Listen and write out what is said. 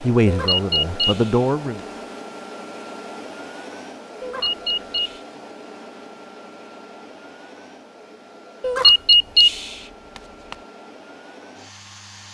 He waited a little, but the door...